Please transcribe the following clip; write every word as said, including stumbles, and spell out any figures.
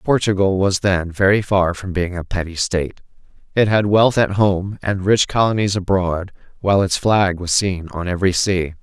Portugal was then very far from being a petty state. It had wealth at home and rich colonies abroad, while its flag was seen on every sea.